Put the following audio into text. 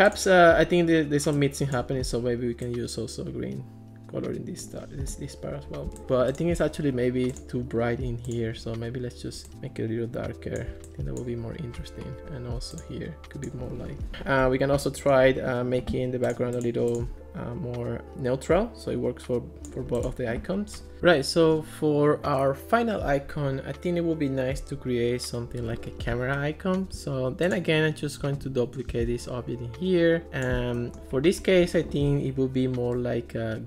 Perhaps I think there's some mixing happening, so maybe we can use also green color in this part as well. But I think it's actually maybe too bright in here, so maybe let's just make it a little darker. I think that will be more interesting. And also here could be more light. We can also try making the background a little more neutral, so it works for both of the icons. Right, so for our final icon, I think it would be nice to create something like a camera icon. So then again, I'm just going to duplicate this object in here. For this case, I think it will be more like a